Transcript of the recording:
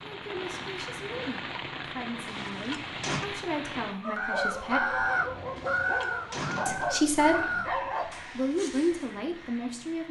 My goodness gracious me, cried Mrs. Allen. How should I tell, my precious pet? She said, will you bring to light the nursery of